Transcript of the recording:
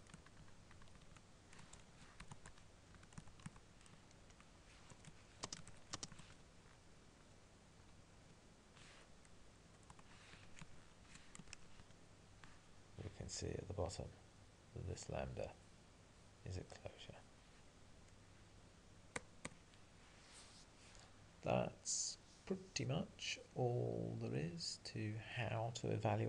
We can see at the bottom that this lambda is at closure. That's pretty much all there is to how to evaluate